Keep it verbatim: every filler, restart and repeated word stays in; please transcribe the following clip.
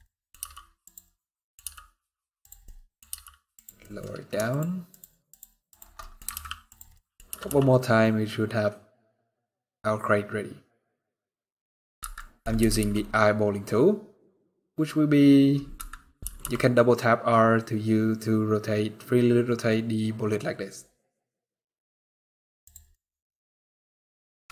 Lower down. A couple more time, we should have our crate ready. I'm using the eyeballing tool, which will be, you can double tap R to you to rotate, freely rotate the bullet like this.